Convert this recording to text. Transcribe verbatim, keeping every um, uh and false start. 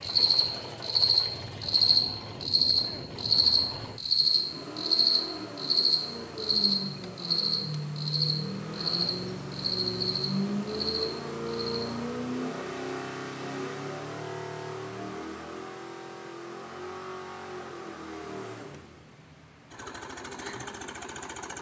(no speech)